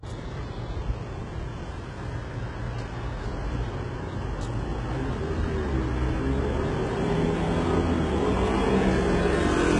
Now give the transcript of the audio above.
(no speech)